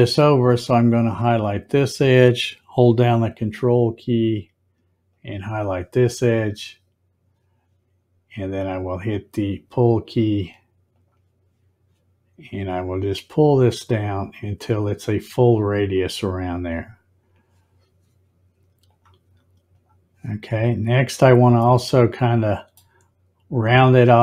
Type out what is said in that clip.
this over, so I'm going to highlight this edge, hold down the Control key and highlight this edge, and then I will hit the pull key and I will just pull this down until it's a full radius around there. Okay, next I want to also kind of round it off.